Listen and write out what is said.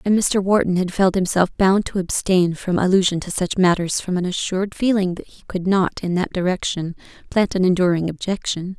and Mr. Wharton had felt himself bound to abstain from allusion to such matters from an assured feeling that he could not, in that direction, plant an enduring objection.